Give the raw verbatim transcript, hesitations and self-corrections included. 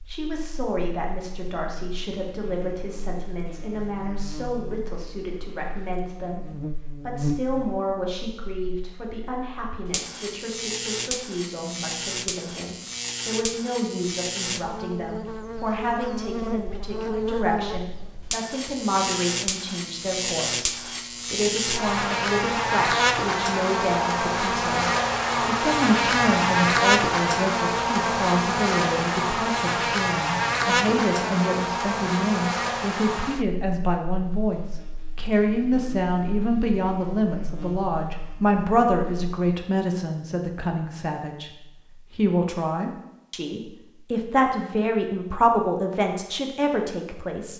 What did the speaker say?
She was sorry that Mister Darcy should have delivered his sentiments in a manner so little suited to recommend them, but still more was she grieved for the unhappiness which her sister's refusal must have given him. There was no use of interrupting them, for having taken a particular direction, nothing can moderate and change their course. It is a form of living flesh which no death could contain. The sudden turn from an old age was the chief cause of the delay in departure of Karen. The latest and yet expected news was repeated as by one voice, carrying the sound even beyond the limits of the lodge. "My brother is a great medicine," said the cunning savage. "He will try?" She, if that very improbable event should ever take place,